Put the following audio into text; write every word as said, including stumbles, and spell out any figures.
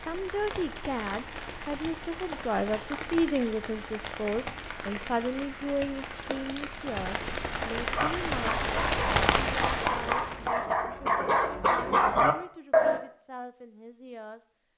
Some dirty cat, said Mister Hoopdriver, proceeding with his discourse, and suddenly growing extremely fierce, made a remark that he was like waiting to prevent one story to repeat itself in his ears